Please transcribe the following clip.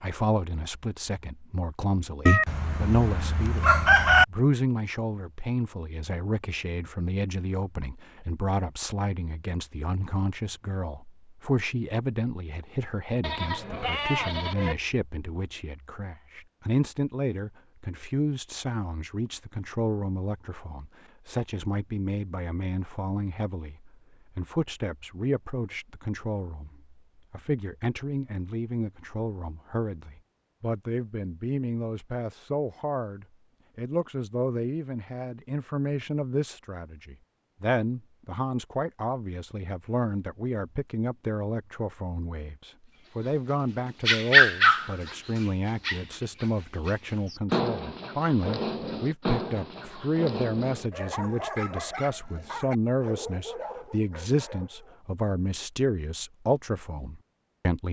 I followed in a split second, more clumsily, but no less speedily, bruising my shoulder painfully as I ricocheted from the edge of the opening and brought up sliding against the unconscious girl, for she evidently had hit her head against the partition within the ship into which she had crashed. An instant later, confused sounds reached the control room electrophone, such as might be made by a man falling heavily, and footsteps reapproached the control room, a figure entering and leaving the control room hurriedly. But they've been beaming those paths so hard, it looks as though they even had information of this strategy. Then, the Hans quite obviously have learned that we are picking up their electrophone waves, for they've gone back to their old, but extremely accurate, system of directional control. Finally, we've picked up 3 of their messages in which they discuss with some nervousness the existence of our mysterious ultraphone. Gently